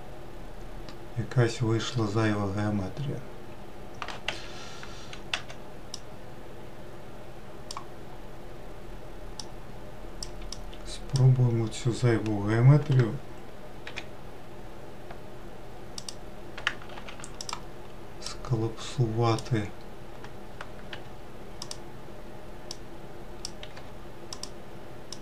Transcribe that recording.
Якась вийшла зайва геометрія. Спробуємо цю зайву геометрію сколапсувати